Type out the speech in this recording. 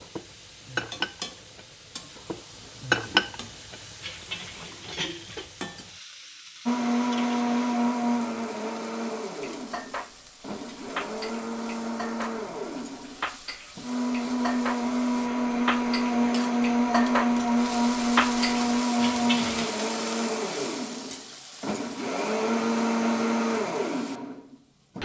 (no speech)